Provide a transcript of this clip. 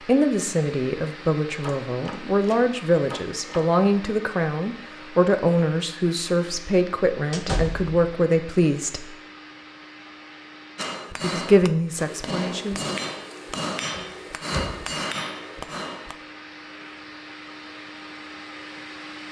In the vicinity of Bogucharovo were large villages belonging to the crown or to owners whose serfs paid quit rent and could work where they pleased. He was giving these explanations.